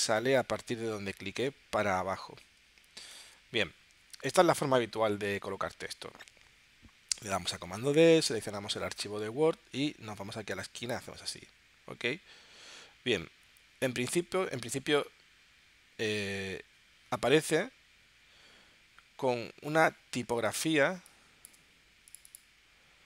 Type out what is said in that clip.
sale a partir de donde cliqué para abajo. Bien, esta es la forma habitual de colocar texto. Le damos a comando D, seleccionamos el archivo de Word y nos vamos aquí a la esquina, hacemos así. ¿Ok? Bien, en principio aparece con una tipografía